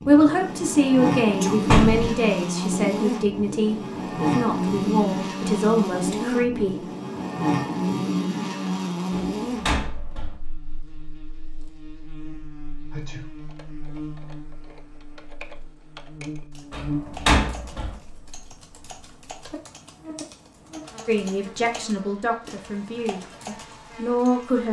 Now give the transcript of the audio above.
"We will hope to see you again before many days," she said with dignity, if not with warmth. It is almost creepy. The objectionable doctor from view, nor could her